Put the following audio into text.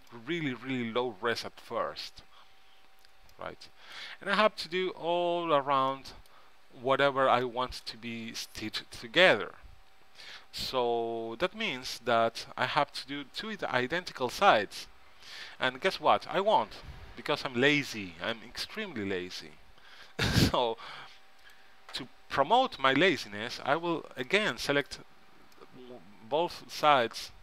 really low res at first, right? And I have to do all around whatever I want to be stitched together. So that means that I have to do 2 identical sides. And guess what? I won't, because I'm lazy. I'm extremely lazy. So to promote my laziness, I will again select both sides